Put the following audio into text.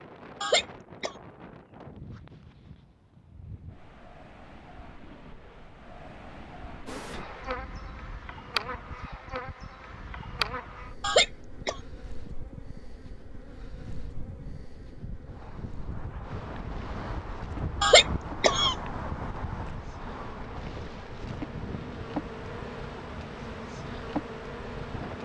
(no speech)